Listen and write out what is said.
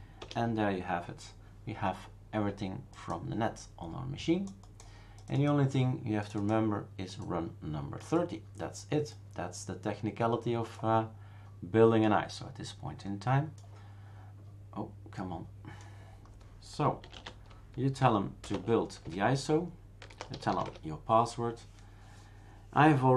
And there you have it. We have everything from the net on our machine. And the only thing you have to remember is run number 30. That's it. That's the technicality of building an ISO at this point in time. Oh, come on. So, you tell them to build the ISO. You tell them your password. I've already